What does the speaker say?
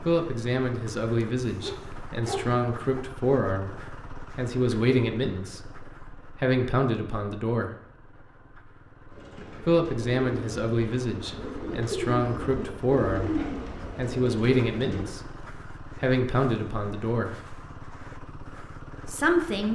Philip examined his ugly visage and strong, crooked forearm as he was waiting admittance, having pounded upon the door. Philip examined his ugly visage and strong, crooked forearm as he was waiting admittance, having pounded upon the door. Something